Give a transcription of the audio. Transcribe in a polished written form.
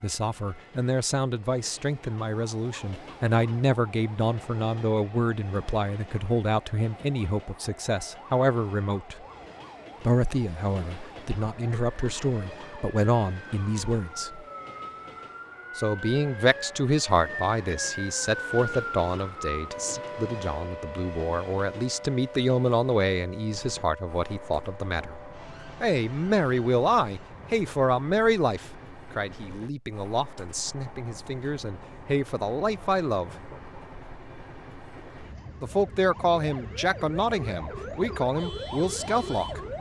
This offer and their sound advice strengthened my resolution, and I never gave Don Fernando a word in reply that could hold out to him any hope of success, however remote. Dorothea, however, did not interrupt her story, but went on in these words. So being vexed to his heart by this, he set forth at dawn of day to seek Little John with the blue boar, or at least to meet the yeoman on the way and ease his heart of what he thought of the matter. "Hey, marry will I! Hey for a merry life!" cried he, leaping aloft and snapping his fingers, and hey for the life I love. The folk there call him Jack o' Nottingham. We call him Will Scoutlock.